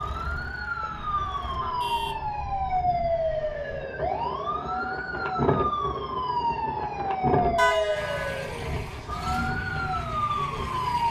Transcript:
(no speech)